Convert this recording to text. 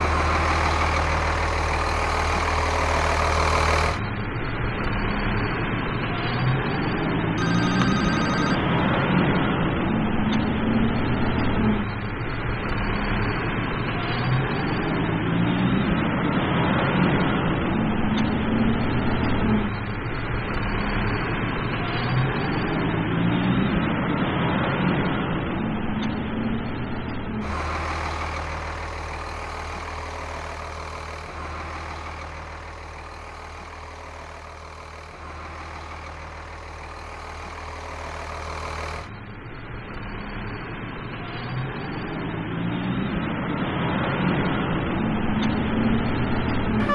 (no speech)